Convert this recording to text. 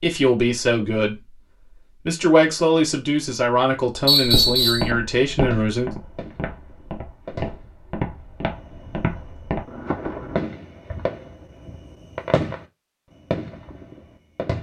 if you'll be so good. Mr. Wegg slowly subdues his ironical tone and his lingering irritation and resumes.